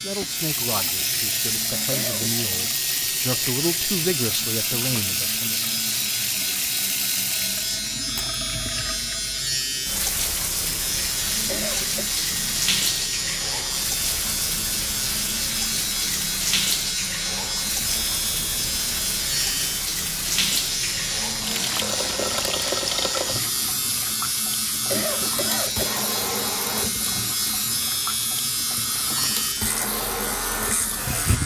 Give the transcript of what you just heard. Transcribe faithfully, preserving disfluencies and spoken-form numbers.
Rattlesnake Rogers, who stood at the head of the mule, jerked a little too vigorously at the rein of the timber.